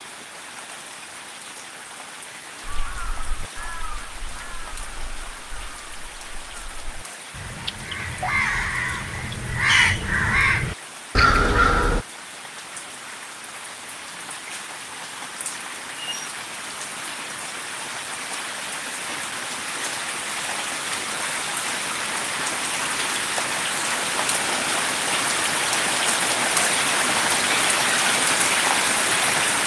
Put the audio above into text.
(no speech)